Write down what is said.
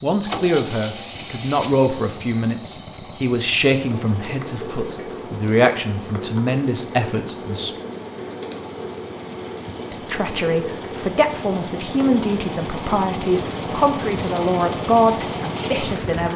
Once clear of her, he could not row for a few minutes. He was shaking from head to foot with the reaction from tremendous effort and treachery, forgetfulness of human duties and proprieties, contrary to the law of God, ambitious in every